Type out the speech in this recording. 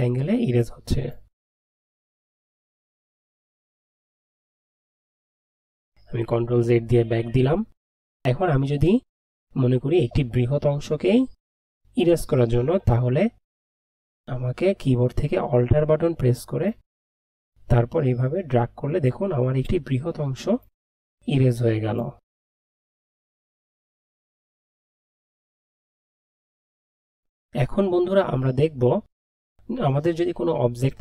অ্যাঙ্গেলে ইরেজ হচ্ছে। আমি কন্ট্রোল জেড দিয়ে ব্যাক দিলাম। এখন আমি যদি মনে করি একটি বৃহৎ অংশকে ইরেজ করার জন্য, তাহলে আমাকে কিবোর্ড থেকে অল্টার বাটন প্রেস করে তারপর এইভাবে ড্র্যাগ করলে দেখুন আমার একটি বৃহৎ অংশ ইরেজ হয়ে গেল। এখন বন্ধুরা আমরা দেখব আমাদের যদি কোনো অবজেক্ট